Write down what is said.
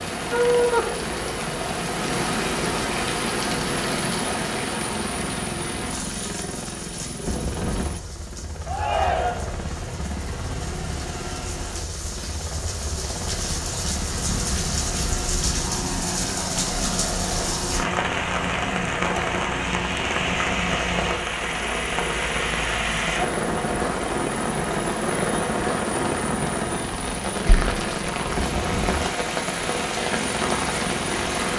(no speech)